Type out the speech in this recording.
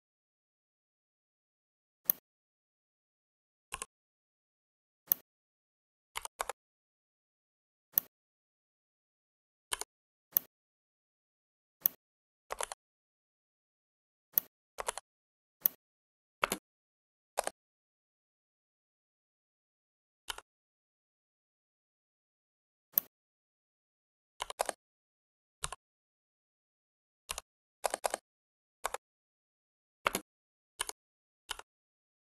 (no speech)